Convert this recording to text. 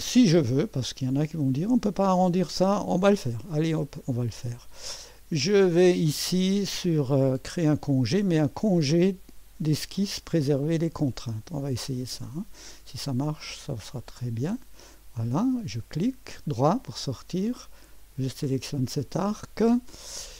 Si je veux, parce qu'il y en a qui vont dire, on ne peut pas arrondir ça, on va le faire. Allez hop, on va le faire. Je vais ici sur créer un congé, mais un congé d'esquisse, préserver les contraintes. On va essayer ça. Hein. Si ça marche, ça sera très bien. Voilà, je clique droit pour sortir. Je sélectionne cet arc.